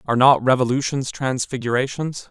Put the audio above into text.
Are not revolutions transfigurations?